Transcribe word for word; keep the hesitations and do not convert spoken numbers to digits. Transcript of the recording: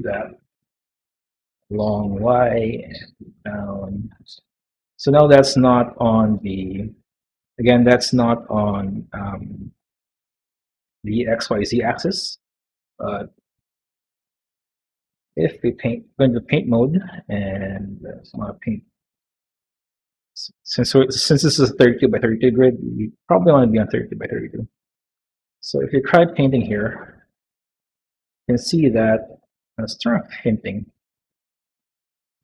that long Y and down. So now that's not on the, again, that's not on um, the X Y Z axis. Uh, if we paint, go into paint mode, and that's not paint. Since, since this is a thirty-two by thirty-two grid, you probably want to be on thirty-two by thirty-two. So if you try painting here, you can see that, let's turn off hinting.